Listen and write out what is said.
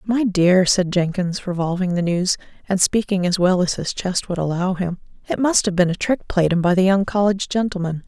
"My dear," said Jenkins, revolving the news, and speaking as well as his chest would allow him, "it must have been a trick played him by the young college gentleman.